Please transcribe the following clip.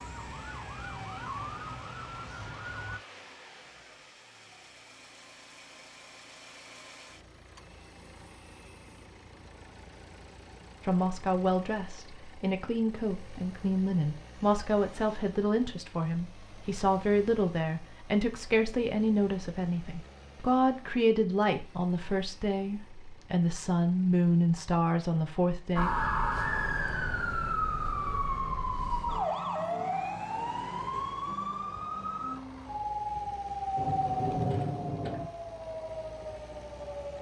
From Moscow well-dressed, in a clean coat and clean linen. Moscow itself had little interest for him. He saw very little there, and took scarcely any notice of anything. God created light on the first day, and the sun, moon, and stars on the fourth day.